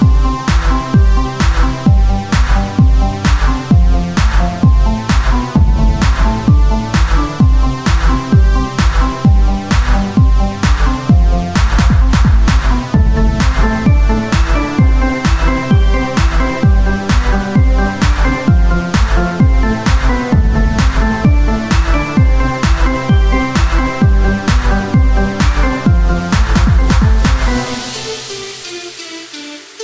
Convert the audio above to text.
(no speech)